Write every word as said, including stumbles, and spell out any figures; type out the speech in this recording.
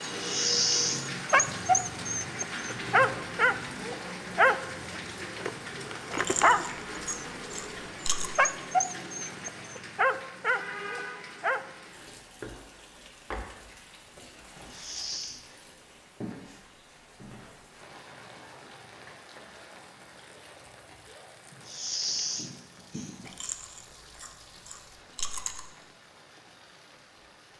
(no speech)